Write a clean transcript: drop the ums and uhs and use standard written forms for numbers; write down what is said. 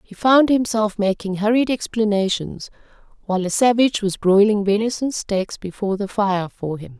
He found himself making hurried explanations while a savage was broiling venison steaks before the fire for him.